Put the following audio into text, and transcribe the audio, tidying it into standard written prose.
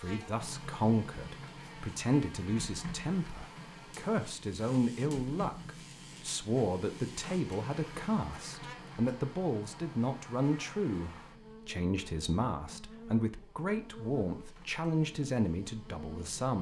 thus conquered, pretended to lose his temper, cursed his own ill luck, swore that the table had a cast, and that the balls did not run true, changed his mast, and with great warmth challenged his enemy to double the sum.